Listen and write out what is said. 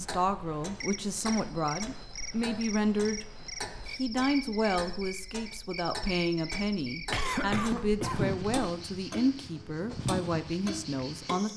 doggerel, which is somewhat broad, may be rendered, he dines well who escapes without paying a penny, and who bids farewell to the innkeeper by wiping his nose on the